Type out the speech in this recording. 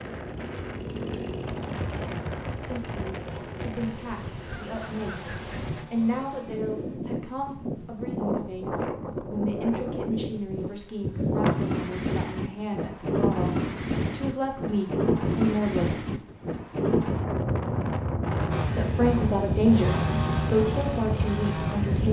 simply had been tasked to be uproot, and now that there had come a breathing space when the intricate machinery of her scheme could not be managed without her hand at the throttle, she was left weak and nerveless. That Frank was out of danger, though still far too weak to undertake